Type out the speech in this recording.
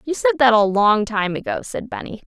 "You said that a long time ago," said Benny.